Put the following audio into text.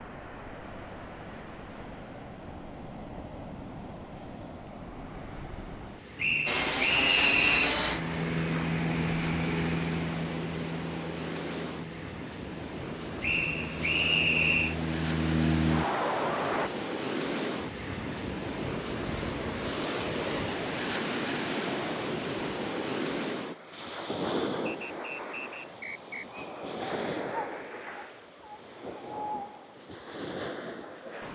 (no speech)